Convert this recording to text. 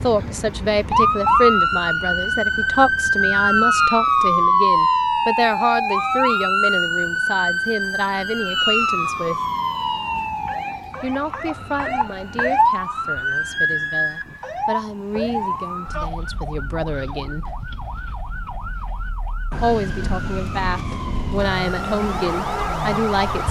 Thorpe is such a very particular friend of my brother's that if he talks to me, I must talk to him again. But there are hardly 3 young men in the room besides him that I have any acquaintance with. Do not be frightened, my dear Catherine, whispered Isabella, but I am really going to dance with your brother again. Always be talking of Bath. When I am at home again, I do like it